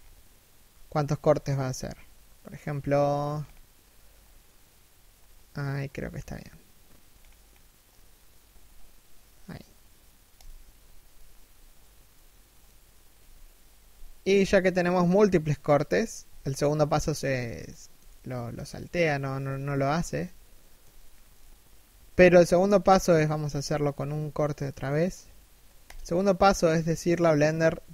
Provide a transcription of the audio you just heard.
¿Cuántos cortes va a hacer? Por ejemplo... Ahí creo que está bien. Ahí. Y ya que tenemos múltiples cortes, el segundo paso lo saltea, no lo hace. Pero el segundo paso es, vamos a hacerlo con un corte otra vez. El segundo paso es decirle a Blender